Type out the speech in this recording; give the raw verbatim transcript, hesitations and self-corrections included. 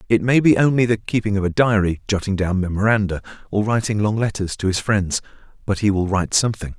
It may be only the keeping of a diary, jotting down memoranda, or writing long letters to his friends, but he will write something.